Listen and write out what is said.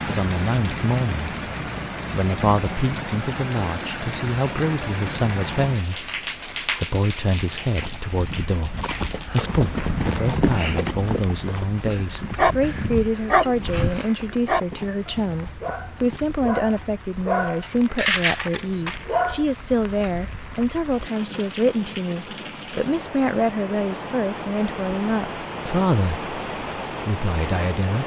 But on the 9th morning, when the father peeped into the lodge to see how bravely his son was faring, the boy turned his head toward the door, and spoke for the first time in all those long days. Grace greeted her cordially and introduced her to her chums, whose simple and unaffected manners soon put her at her ease. She is still there, and several times she has written to me, but Miss Brant read her letters first and then tore them up. "Father," replied Iadilla,